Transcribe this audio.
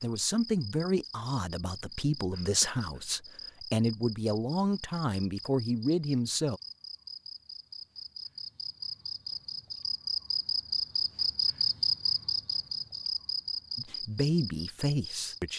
There was something very odd about the people of this house, and it would be a long time before he rid himself. Baby face.